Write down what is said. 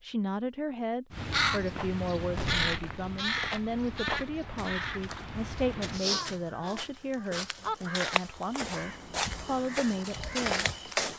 She nodded her head, heard a few more words from Lady Drummond, and then, with a pretty apology, and a statement made so that all should hear her, that her aunt wanted her, followed the maid upstairs.